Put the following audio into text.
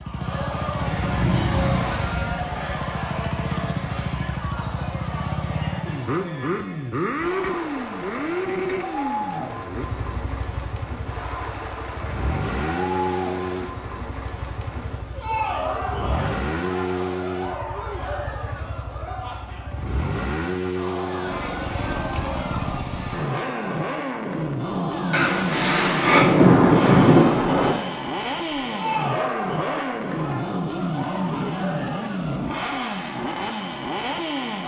(no speech)